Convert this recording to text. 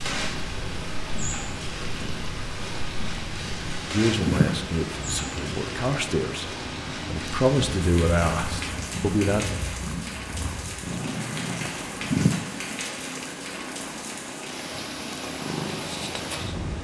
Here's a last note for the Supreme Court. Carstairs have promised to do what I asked. Hope you that.